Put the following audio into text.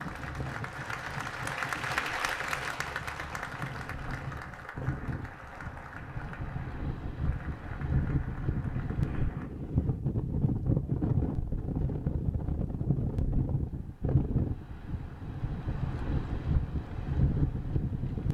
(no speech)